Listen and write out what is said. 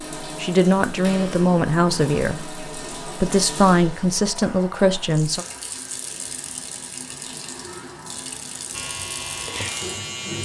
She did not dream at the moment how severe. But this fine, consistent little Christian